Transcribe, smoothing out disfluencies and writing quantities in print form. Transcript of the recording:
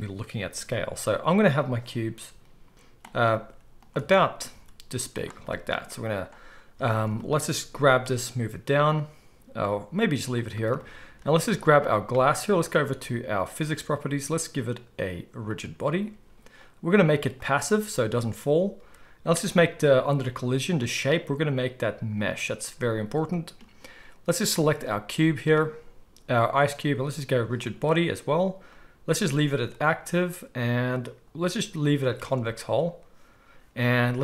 we're looking at scale. So I'm going to have my cubes about this big, like that. So we're going to, let's just grab this, move it down, or maybe just leave it here. Now let's just grab our glass here. Let's go over to our physics properties. Let's give it a rigid body. We're going to make it passive so it doesn't fall. Now let's just make under the collision, the shape, we're going to make that mesh. That's very important. Let's just select our cube here, our ice cube, and let's just go rigid body as well. Let's just leave it at active, and let's just leave it at convex hull. And